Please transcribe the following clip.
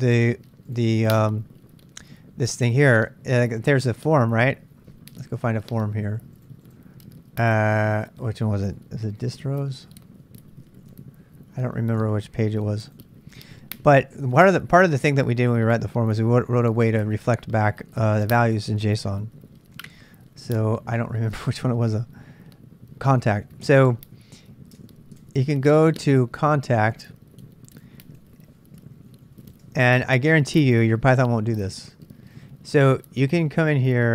this thing here. There's a forum, right? Let's go find a forum here. Which one was it? Is it distros? I don't remember which page it was. But part of the thing that we did when we wrote the forum was we wrote a way to reflect back the values in JSON. So I don't remember which one it was. Contact. So you can go to contact, and I guarantee you your Python won't do this. So you can come in here.